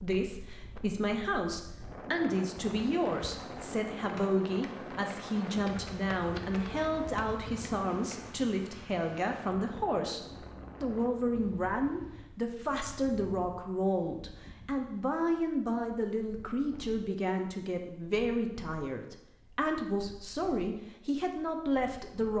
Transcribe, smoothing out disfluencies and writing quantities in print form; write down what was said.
"This is my house, and is to be yours," said Havogi as he jumped down and held out his arms to lift Helga from the horse. The wolverine ran, the faster the rock rolled, and by the little creature began to get very tired, and was sorry he had not left the rock